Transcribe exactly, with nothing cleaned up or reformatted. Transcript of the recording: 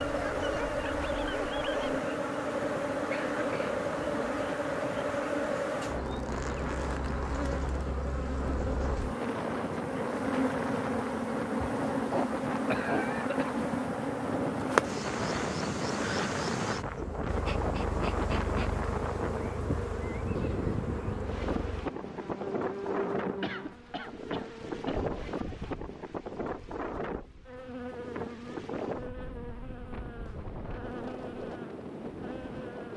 (no speech)